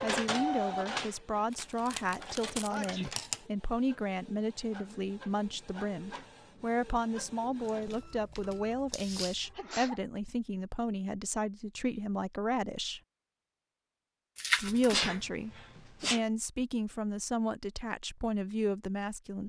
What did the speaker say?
As he leaned over, his broad straw hat tilted on end, and Pony Grant meditatively munched the brim, whereupon the small boy looked up with a wail of anguish, evidently thinking the pony had decided to treat him like a radish. Real country. And speaking from the somewhat detached point of view of the masculine